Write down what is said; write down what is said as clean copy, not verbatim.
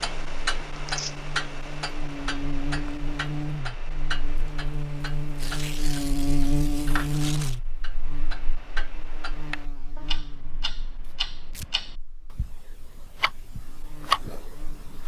(no speech)